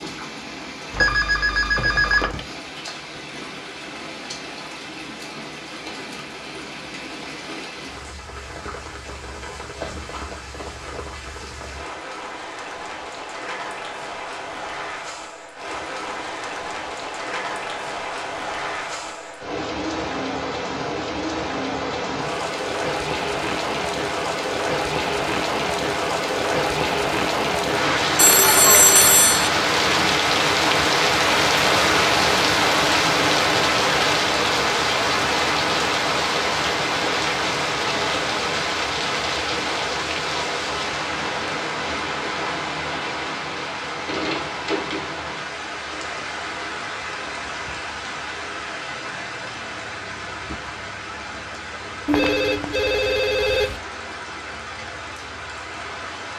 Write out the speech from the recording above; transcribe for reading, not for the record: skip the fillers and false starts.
(no speech)